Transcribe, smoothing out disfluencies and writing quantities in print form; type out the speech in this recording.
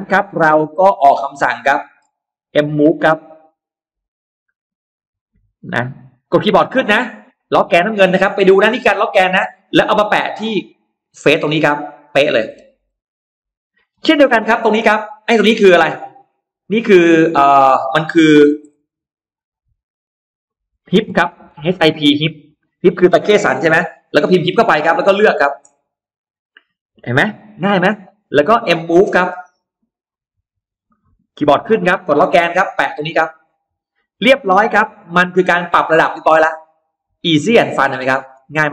ครับเราก็ออกคำสั่งครับ move ครับนะกดคีย์บอร์ดขึ้นนะล็อกแกนน้ำเงินนะครับไปดูนะนี่การล็อกแกนนะแล้วเอามาแปะที่เฟซตรงนี้ครับเป๊ะเลยเช่นเดียวกันครับตรงนี้ครับไอ้ตรงนี้คืออะไรนี่คือมันคือฮิปครับ HIP ฮิปคือตะเข้สันใช่ไหมแล้วก็พิมพ์ฮิปเข้าไปครับแล้วก็เลือกครับเห็นไหมง่ายไหมแล้วก็ move ครับคีย์บอร์ดขึ้นครับกดล็อกแกนครับแปะตรงนี้ครับเรียบร้อยครับมันคือการปรับระดับเรียบร้อยแล้ว easy and fun เห็นไหมครับง่าย